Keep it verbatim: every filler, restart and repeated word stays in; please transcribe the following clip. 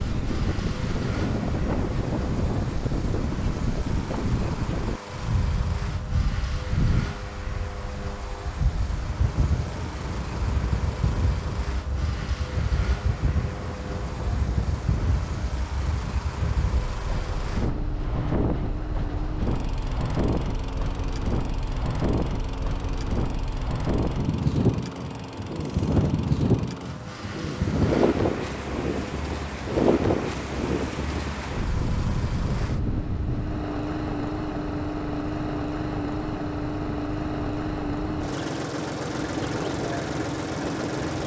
(no speech)